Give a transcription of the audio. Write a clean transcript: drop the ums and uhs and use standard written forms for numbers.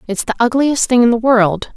It's the ugliest thing in the world.